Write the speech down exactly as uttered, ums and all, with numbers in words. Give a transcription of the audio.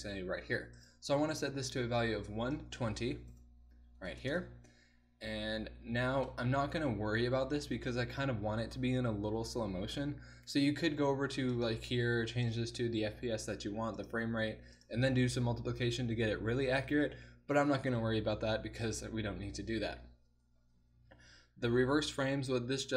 say right here. So I want to set this to a value of one twenty right here. And now I'm not going to worry about this because I kind of want it to be in a little slow motion. So you could go over to like here, change this to the F P S that you want, the frame rate, and then do some multiplication to get it really accurate. But I'm not going to worry about that because we don't need to do that. The reverse frames, what this just